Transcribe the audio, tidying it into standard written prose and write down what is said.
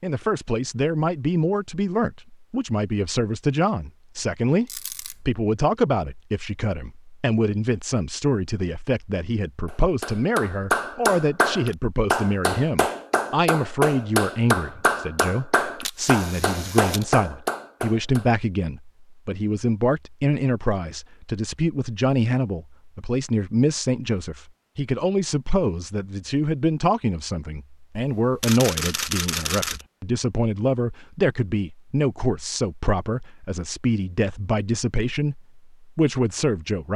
In the first place, there might be more to be learnt, which might be of service to John. Secondly, people would talk about it if she cut him, and would invent some story to the effect that he had proposed to marry her, or that she had proposed to marry him. "I am afraid you are angry," said Joe, seeing that he was grave and silent. He wished him back again, but he was embarked in an enterprise to dispute with Johnny Hannibal a place near Miss St. Joseph. He could only suppose that the two had been talking of something, and were annoyed at being interrupted. A disappointed lover, there could be no course so proper as a speedy death by dissipation, which would serve Joe right.